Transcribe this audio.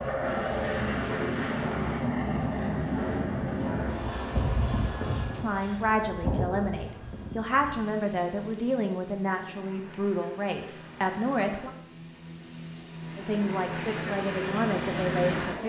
trying gradually to eliminate. You'll have to remember, though, that we're dealing with a naturally brutal race. Up north, things like six-legged iguanas that they raise for food.